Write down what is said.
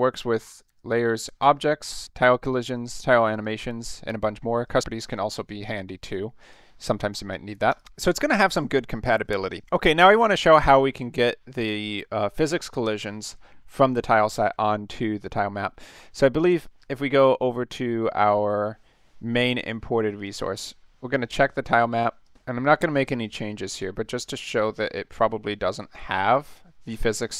works with layers, objects, tile collisions, tile animations, and a bunch more. Custom can also be handy too. Sometimes you might need that. So it's going to have some good compatibility. Okay, now I want to show how we can get the physics collisions from the tile set onto the tile map. So I believe if we go over to our main imported resource, we're going to check the tile map. And I'm not going to make any changes here, but just to show that it probably doesn't have the physics